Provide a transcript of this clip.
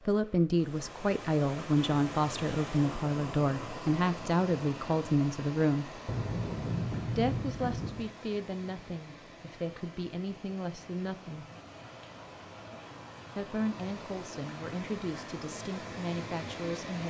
Philip indeed was quite idle when John Foster opened the parlour door, and half-doubtedly called him into the room. Death is less to be feared than nothing, if there could be anything less than nothing. Hepburn and Coulson were introduced to distinct manufacturers and